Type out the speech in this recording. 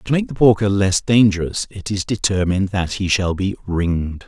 To make the porker less dangerous, it is determined that he shall be ringed.